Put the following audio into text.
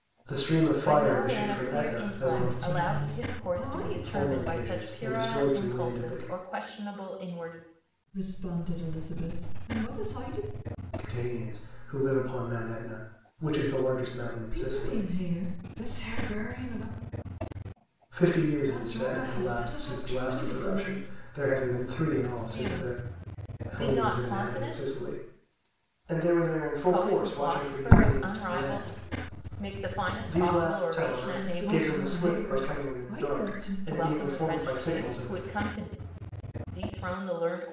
The stream of fire issued from Eka allowed his course to be determined by such puerile impulses or questionable inward, responded Elizabeth. And what is hiding? Catanians, who live upon Mount Etna, which is the largest mountain in Sicily. This Herabrian about 50 years it is said have elapsed since the last eruption. There have been 3 in all since the Hellenes inhabited Sicily. And they were there in full force watching for the Hellenes to land. Make the finest possible oration and gave them the slip by coming in the dark, and being informed by signals who would come to dethrone the learned